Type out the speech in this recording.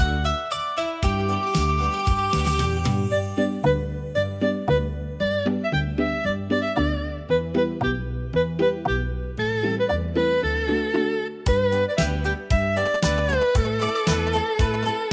(no speech)